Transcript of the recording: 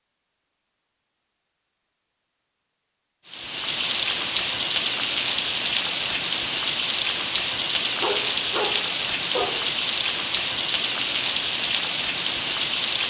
(no speech)